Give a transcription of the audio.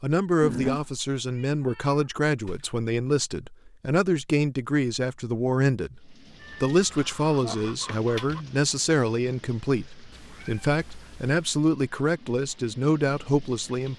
A number of the officers and men were college graduates when they enlisted, and others gained degrees after the war ended. The list which follows is, however, necessarily incomplete. In fact, an absolutely correct list is no doubt hopelessly impossible.